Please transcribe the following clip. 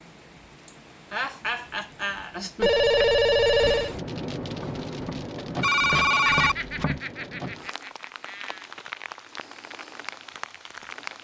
(no speech)